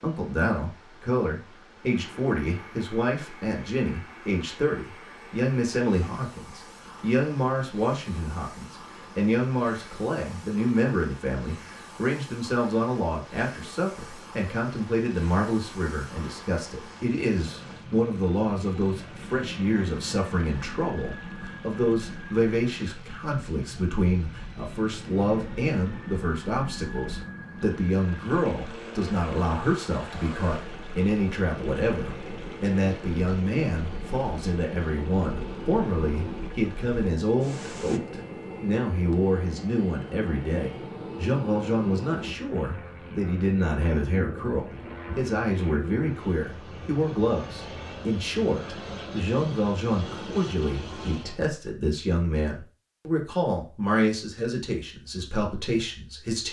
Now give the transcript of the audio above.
Uncle Donald, color, aged 40, his wife, Aunt Jenny, aged 30, young Miss Emily Hawkins, young Morris Washington Hawkins, and young Morris Clay, the new member of the family, ranged themselves on a log after supper and contemplated the marvelous river and discussed it. It is one of the laws of those fresh years of suffering and trouble, of those vivacious conflicts between first love and the first obstacles, that the young girl does not allow herself to be caught in any trap whatever, and that the young man falls into every one. Formerly, he had come in his old coat. Now he wore his new one every day. Jean Valjean was not sure that he did not have his hair curled. His eyes were very queer. He wore gloves. In short, Jean Valjean cordially detested this young man. Recall Marius' hesitations, his palpitations, his